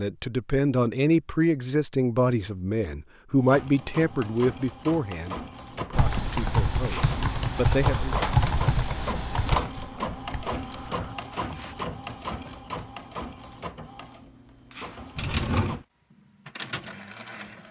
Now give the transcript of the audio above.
to depend on any pre-existing bodies of men who might be tampered with beforehand to prostitute their host, but they have...